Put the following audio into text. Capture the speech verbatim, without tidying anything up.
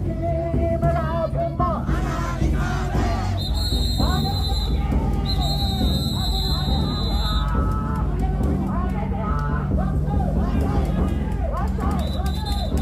(no speech)